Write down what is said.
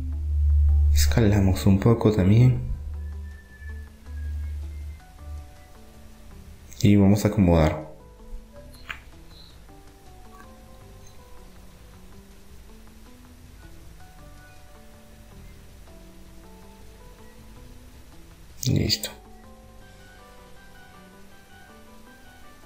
Escalamos un poco también. Y vamos a acomodar. Listo.